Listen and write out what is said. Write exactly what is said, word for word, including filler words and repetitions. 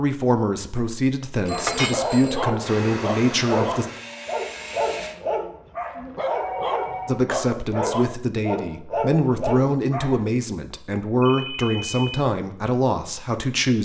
Reformers proceeded thence to dispute concerning the nature of the of acceptance with the deity. Men were thrown into amazement, and were, during some time, at a loss how to choose